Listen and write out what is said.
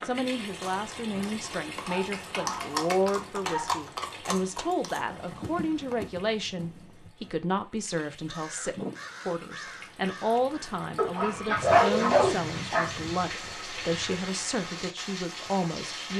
Summoning his last remaining strength, Major Flint roared for whiskey, and was told that, according to regulation, he could not be served until sick quarters, and all the time Elizabeth's own cellars were flooded, though she had asserted that she was almost